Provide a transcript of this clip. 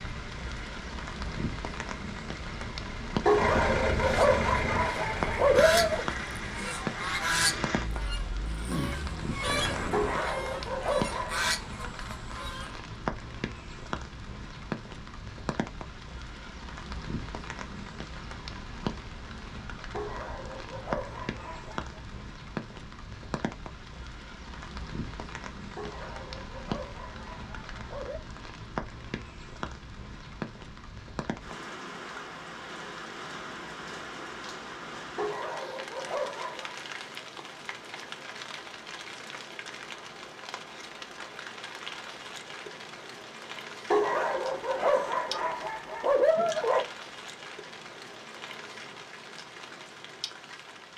(no speech)